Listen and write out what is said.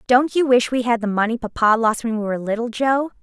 Don't you wish we had the money Papa lost when we were little, Joe?